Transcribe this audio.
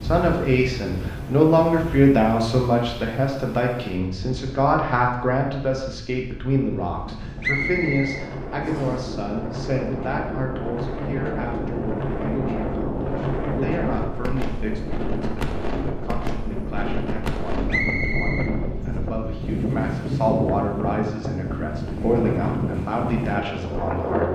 son of Asen, no longer fear thou so much the hest of thy king, since God hath granted us escape between the rocks. For Phinehas, Agenor's son, said that that our goals hereafter will be accomplished. They are not firmly fixed, but constantly clashing against one another. And above a huge mass of salt water rises in a crest, boiling up, and loudly dashes upon the hard